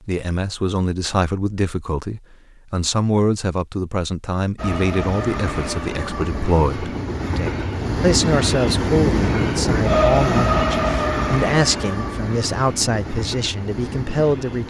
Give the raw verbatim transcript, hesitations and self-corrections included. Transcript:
The M S was only deciphered with difficulty, and some words have up to the present time evaded all the efforts of the expert employed. Placing ourselves wholly outside all knowledge, and asking from this outside position to be compelled to return